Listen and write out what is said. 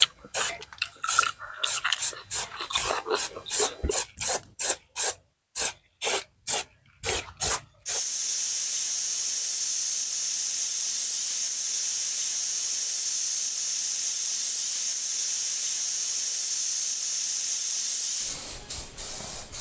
(no speech)